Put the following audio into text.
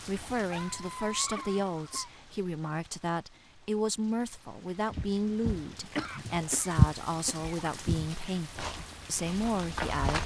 Referring to the first of the odes, he remarked that it was mirthful without being lewd, and sad also without being painful. To say more, he added,